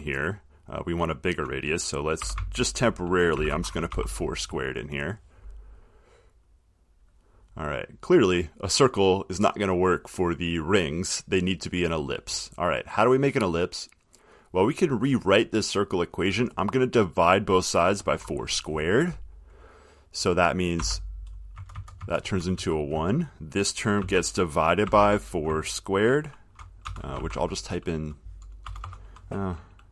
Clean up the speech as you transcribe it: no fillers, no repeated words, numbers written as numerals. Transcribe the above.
here. We want a bigger radius, so let's just temporarily, I'm just going to put 4 squared in here. Alright, clearly a circle is not going to work for the rings. They need to be an ellipse. Alright, how do we make an ellipse? Well, we can rewrite this circle equation. I'm going to divide both sides by 4 squared. So that means that turns into a 1. This term gets divided by 4 squared, which I'll just type in.